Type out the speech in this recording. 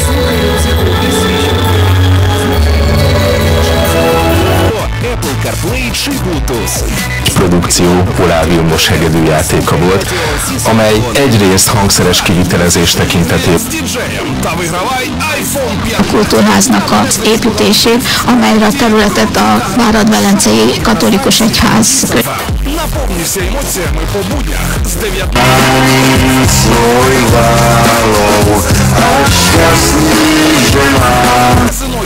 Apple CarPlay és Bluetooth. Produkció poláriumos hegedűjátéka volt, amely egyrészt hangszeres kivitelezés tekintetében a kultúrháznak az építését, amelyre a területet a Várad-Velencei Katolikus Egyház